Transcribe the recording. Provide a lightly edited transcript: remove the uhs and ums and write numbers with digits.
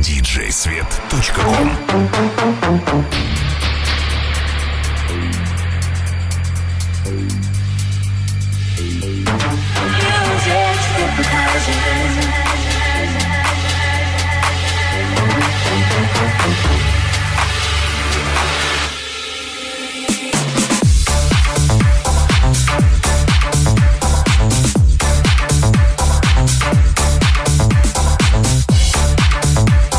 djsvet.com.